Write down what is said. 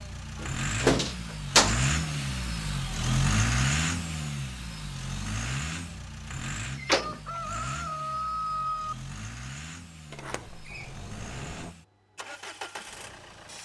(no speech)